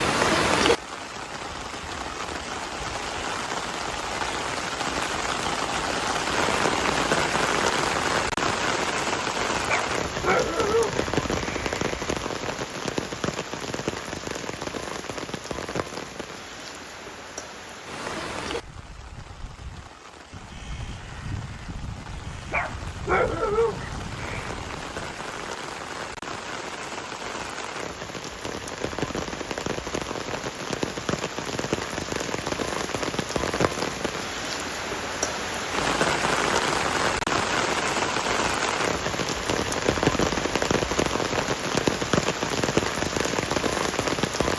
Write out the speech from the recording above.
(no speech)